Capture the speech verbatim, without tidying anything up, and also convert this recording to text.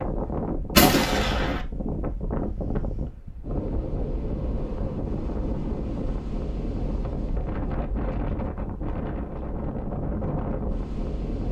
(no speech)